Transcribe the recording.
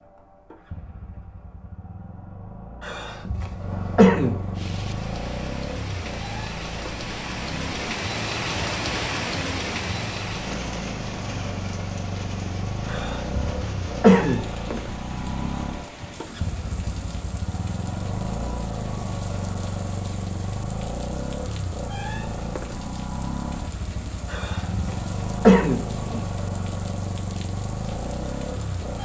(no speech)